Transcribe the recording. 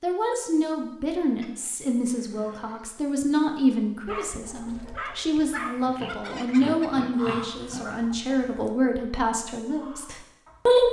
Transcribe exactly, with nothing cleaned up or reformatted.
There was no bitterness in Missus Wilcox. There was not even criticism. She was lovable, and no ungracious or uncharitable word had passed her lips.